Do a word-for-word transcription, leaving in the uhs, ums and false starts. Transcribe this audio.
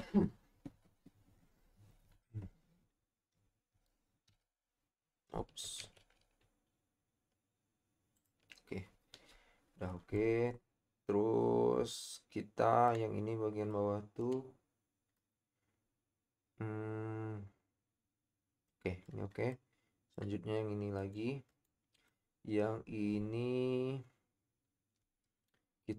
Oops. Oke. Udah oke. Terus kita yang ini bagian bawah tuh. Hmm. Oke, ini oke. Selanjutnya yang ini lagi. Yang ini